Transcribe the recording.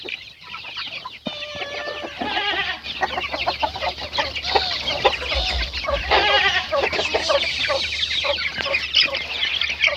(no speech)